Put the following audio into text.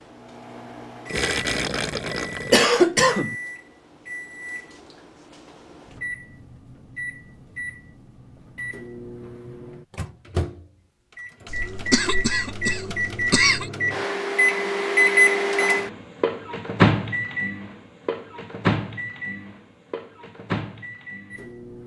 (no speech)